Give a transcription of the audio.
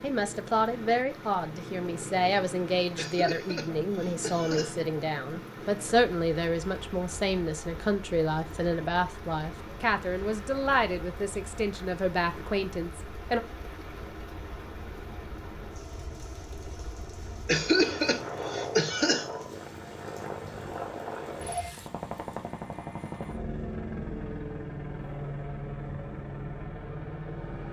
He must have thought it very odd to hear me say I was engaged the other evening when he saw me sitting down. But certainly there is much more sameness in a country life than in a Bath life. Catherine was delighted with this extension of her Bath acquaintance, and